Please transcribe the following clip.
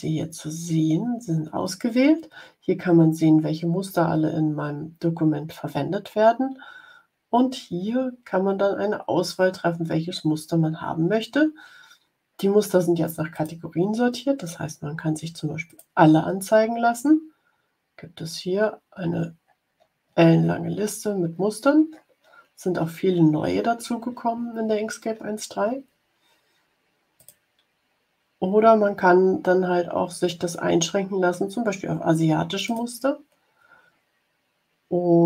die hier zu sehen sind ausgewählt. Hier kann man sehen, welche Muster alle in meinem Dokument verwendet werden. Und hier kann man dann eine Auswahl treffen, welches Muster man haben möchte. Die Muster sind jetzt nach Kategorien sortiert. Das heißt, man kann sich zum Beispiel alle anzeigen lassen. Gibt es hier eine ellenlange Liste mit Mustern. Es sind auch viele neue dazugekommen in der Inkscape 1.3. Oder man kann dann halt auch sich das einschränken lassen, zum Beispiel auf asiatische Muster.